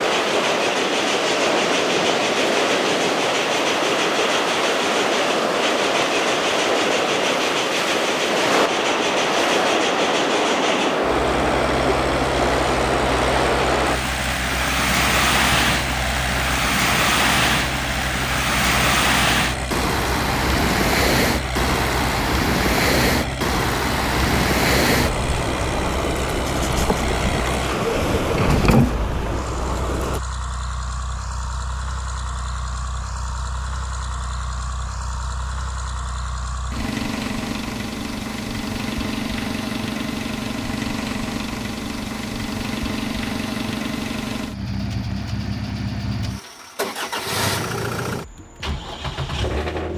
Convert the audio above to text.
(no speech)